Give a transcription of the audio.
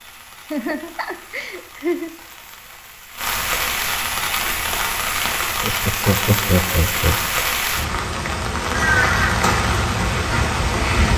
(no speech)